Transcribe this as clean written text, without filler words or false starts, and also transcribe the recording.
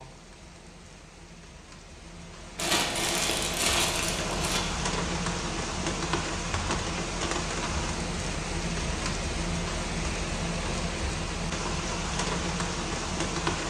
(no speech)